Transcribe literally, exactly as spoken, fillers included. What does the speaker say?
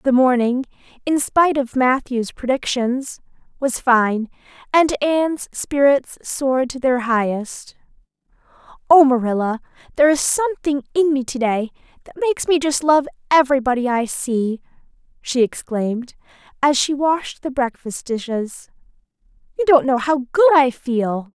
The morning, in spite of Matthew's predictions, was fine, and Anne's spirits soared to their highest. "Oh, Marilla, there is something in me today that makes me just love everybody I see," she exclaimed as she washed the breakfast dishes. "You don't know how good I feel."